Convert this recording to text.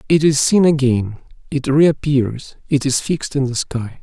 It is seen again. It reappears. It is fixed in the sky.